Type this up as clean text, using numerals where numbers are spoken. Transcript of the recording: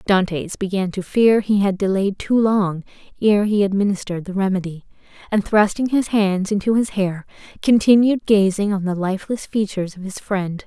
Dantes began to fear he had delayed too long ere he administered the remedy, and thrusting his hands into his hair, continued gazing on the lifeless features of his friend